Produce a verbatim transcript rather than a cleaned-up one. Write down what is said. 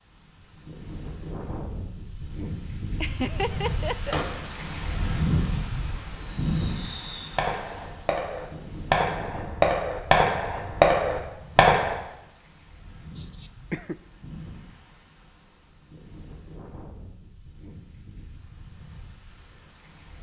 (no speech)